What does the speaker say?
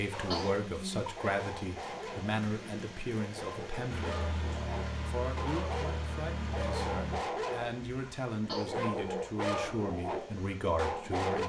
gave to a work of such gravity the manner and appearance of a pamphlet. For we were quite frightened, sir, and your talent was needed to reassure me in regard to your